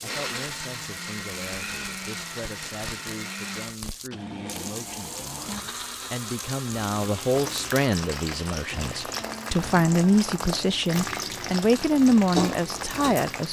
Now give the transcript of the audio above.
I felt no sense of singularity. This thread of savagery should run through these emotions of mine, and become now the whole strand of these emotions. To find an easy position, and waken in the morning as tired as